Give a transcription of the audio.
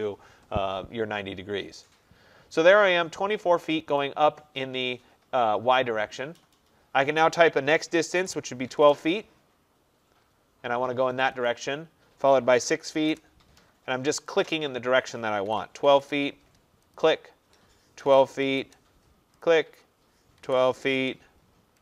your 90 degrees. So there I am, 24 feet going up in the Y direction. I can now type the next distance, which would be 12 feet. And I want to go in that direction, followed by 6 feet. And I'm just clicking in the direction that I want. 12 feet, click, 12 feet, click, 12 feet,